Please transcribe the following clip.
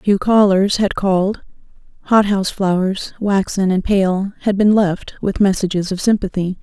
Few callers had called. Hothouse flowers, waxen and pale, had been left with messages of sympathy.